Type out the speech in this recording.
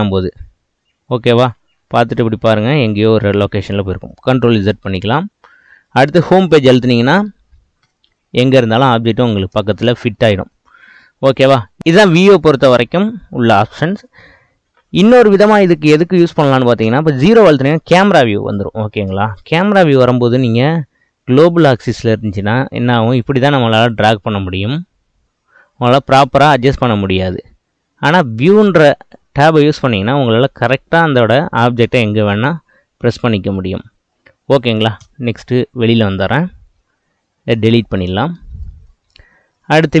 போது ஓகேவா பார்த்துட்டு இப்படி பாருங்கள் எங்கேயோ ஒரு லொக்கேஷனில் போயிருக்கும் Ctrl Z பண்ணிக்கலாம் அடுத்து ஹோம் பேஜ் அழுத்துனீங்கன்னா எங்கே இருந்தாலும் ஆப்ஜெக்ட்டும் உங்களுக்கு பக்கத்தில் ஃபிட் ஆகிடும் ஓகேவா இதுதான் விஓ பொறுத்த வரைக்கும் உள்ள ஆப்ஷன்ஸ் இன்னொரு விதமாக இதுக்கு எதுக்கு யூஸ் பண்ணலான்னு பார்த்தீங்கன்னா இப்போ 0 அழுத்துனீங்கன்னா கேமரா வியூ வந்துடும் ஓகேங்களா கேமரா வியூ வரும்போது நீங்கள் குளோபல் ஆக்சிஸில் இருந்துச்சுன்னா என்ன ஆகும் இப்படி தான் நம்மளால் ட்ராக் பண்ண முடியும் உங்களால் ப்ராப்பராக அட்ஜஸ்ட் பண்ண முடியாது ஆனால் வியூன்ற டேபை யூஸ் பண்ணிங்கன்னா உங்களால் கரெக்டாக அதோட ஆப்ஜெக்டை எங்கே வேணால் ப்ரெஸ் பண்ணிக்க முடியும் ஓகேங்களா நெக்ஸ்ட்டு வெளியில் வந்துடுறேன் டெலீட் பண்ணிடலாம் அடுத்து